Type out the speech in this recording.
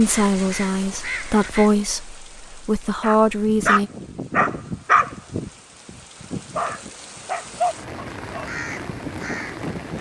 Inside those eyes, that voice, with the hard reasoning.